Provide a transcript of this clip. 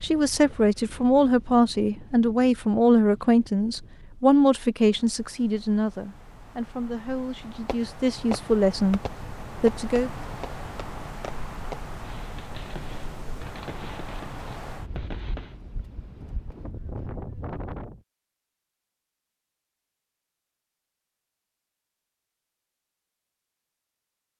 She was separated from all her party and away from all her acquaintance. One mortification succeeded another, and from the whole she deduced this useful lesson, that to go